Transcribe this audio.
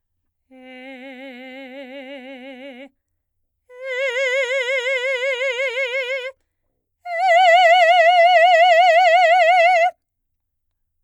(no speech)